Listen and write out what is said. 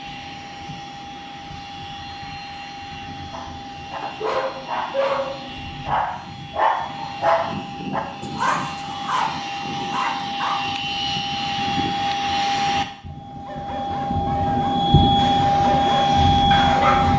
(no speech)